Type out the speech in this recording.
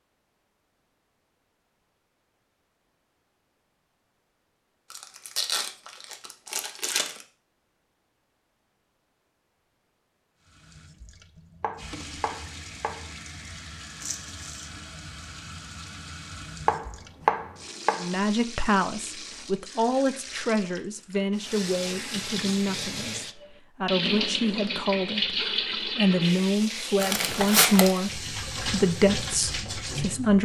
Magic palace, with all its treasures, vanished away into the nothingness out of which he had called it, and the gnome fled once more to the depths of his